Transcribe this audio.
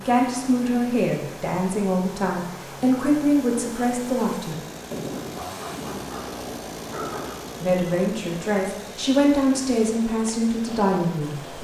Candace moved her hair, dancing all the time, and quivering with suppressed laughter. In her adventure dress, she went downstairs and passed into the dining room.